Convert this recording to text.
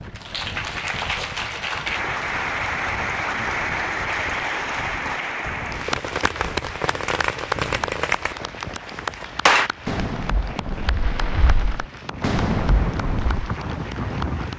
(no speech)